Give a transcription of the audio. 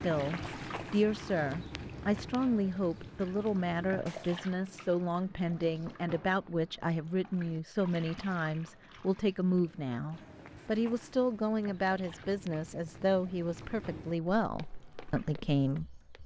Hill. Dear Sir, I strongly hope the little matter of business so long pending and about which I have written you so many times will take a move now. But he was still going about his business as though he was perfectly well. Came.